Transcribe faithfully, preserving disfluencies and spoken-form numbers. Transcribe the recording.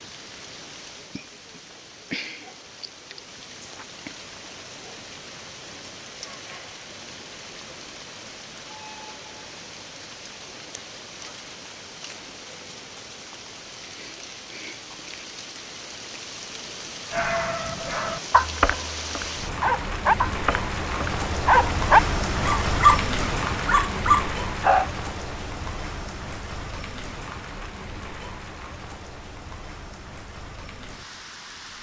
(no speech)